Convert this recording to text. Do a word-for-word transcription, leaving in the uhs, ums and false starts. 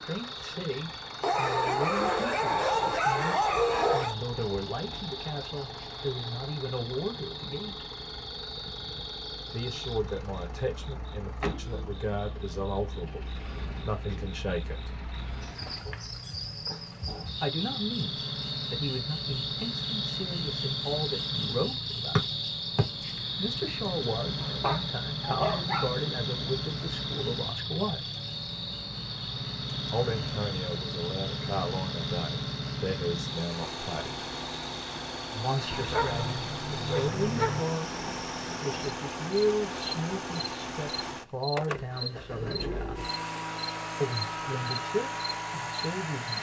great city. Uh, and though there were lights in the castle, there was not even a warder at the gate. Be assured that my attachment and affectionate regard is unalterable. Nothing can shake it. I do not mean that he was not intensely serious in all that he wrote about. Mister Shaw was, at one time, commonly regarded as a wit of the school of Oscar Wilde. Old Antonio was allowed a car line a day. That is now not paid. Monstrous dragon. So in his car was just this little smoky speck far down the southern sky. Over splendid ships, soldiers in